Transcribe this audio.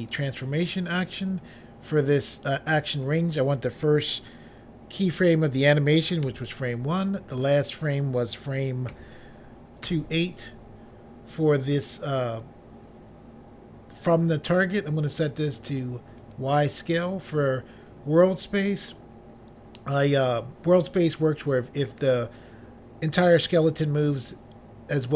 transformation action. For this action range, I want the first keyframe of the animation, which was frame 1. The last frame was frame 28. For this, from the target, I'm going to set this to Y scale. For world space, world space works where if the entire skeleton moves as well